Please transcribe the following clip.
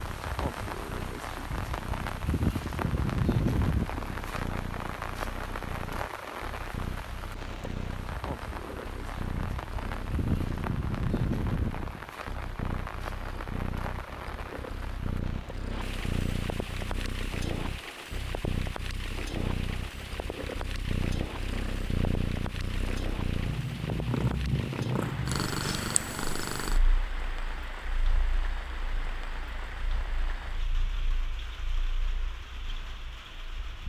(no speech)